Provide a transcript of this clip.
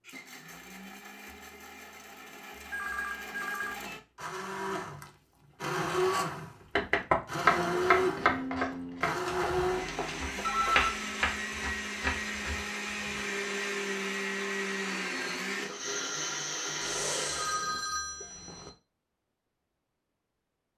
(no speech)